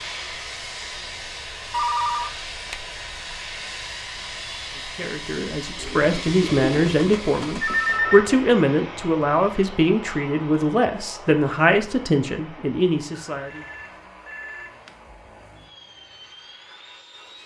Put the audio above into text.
His character, as expressed in his manners and deportment, were too eminent to allow of his being treated with less than the highest attention in any society.